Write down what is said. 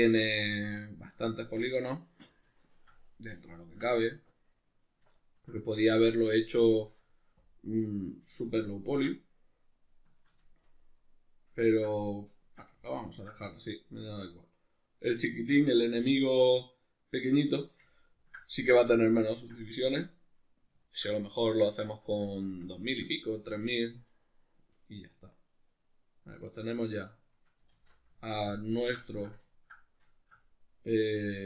Tiene bastantes polígonos dentro de lo que cabe, porque podía haberlo hecho super low poly, pero lo vamos a dejar así, me da igual. El chiquitín, el enemigo pequeñito, sí que va a tener menos subdivisiones. Si a lo mejor lo hacemos con 2000 y pico, 3000 y ya está. Vale, pues tenemos ya a nuestro